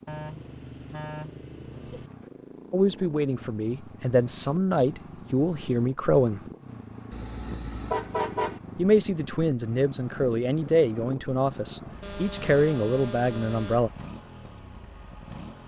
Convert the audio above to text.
Always be waiting for me, and then some night you will hear me crowing. You may see the twins, Nibs and Curly, any day going to an office, each carrying a little bag and an umbrella.